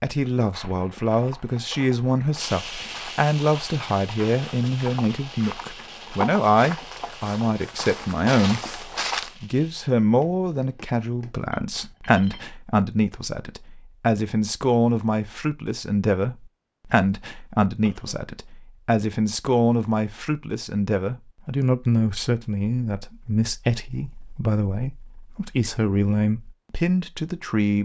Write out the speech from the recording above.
Etty loves wildflowers because she is one herself, and loves to hide here in her native nook, where no eye (I might except my own) gives her more than a casual glance, and underneath was added, as if in scorn of my fruitless endeavour, I do not know certainly that Miss Etty, by the way. What is her real name? Pinned to the tree